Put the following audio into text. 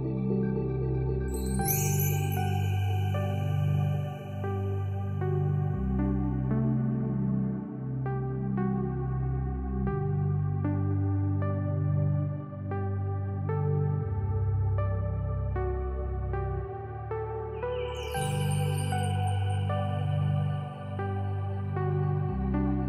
(no speech)